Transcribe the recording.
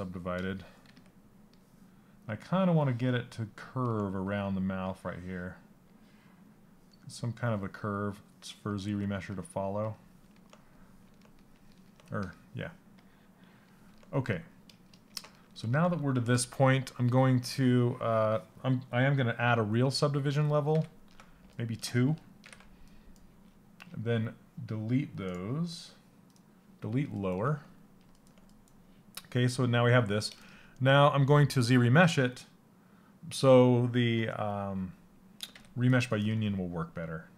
subdivided. I kind of want to get it to curve around the mouth right here. Some kind of a curve for ZRemesher to follow. Yeah. Okay. So now that we're to this point, I'm going to I am going to add a real subdivision level, maybe 2. And then delete those. Delete lower. Okay, so now we have this. Now I'm going to ZRemesh it so the remesh by union will work better.